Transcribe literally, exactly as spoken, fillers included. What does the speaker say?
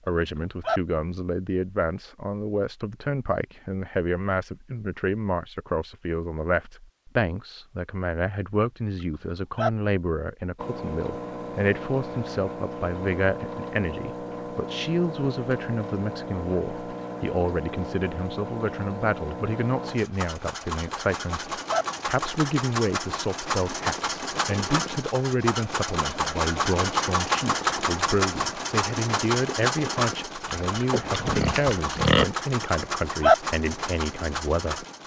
A regiment with two guns led the advance on the west of the turnpike, and the heavier mass of infantry marched across the fields on the left. Banks, their commander, had worked in his youth as a common laborer in a cotton mill, and had forced himself up by vigor and energy. But Shields was a veteran of the Mexican War. He already considered himself a veteran of battle, but he could not see it now without feeling excitement. Caps were giving way to soft felt hats, and boots had already been supplemented by broad, strong shoes called brogues. They had endured every hardship, and they knew how to take care of themselves in any kind of country and in any kind of weather.